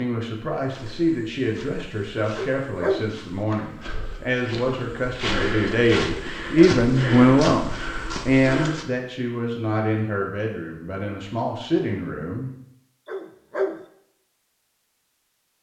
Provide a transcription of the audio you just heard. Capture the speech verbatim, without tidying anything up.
He was surprised to see that she had dressed herself carefully since the morning, as was her custom to do daily, even when alone, and that she was not in her bedroom, but in a small sitting room